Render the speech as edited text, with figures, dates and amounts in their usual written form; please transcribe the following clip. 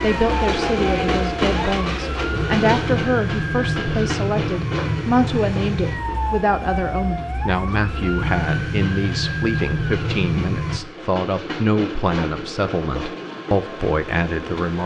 They built their city over those dead bones, and after her he first the place selected, Mantua named it, without other omen. Now Matthew had, in these fleeting 15 minutes, thought up no plan of settlement. Elfboy added the remark.